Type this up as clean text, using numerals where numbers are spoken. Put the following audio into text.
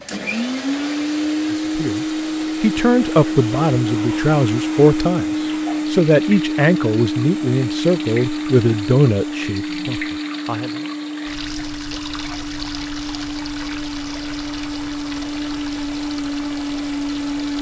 Disappeared. He turned up the bottoms of the trousers 4 times, so that each ankle was neatly encircled with a donut-shaped buckle.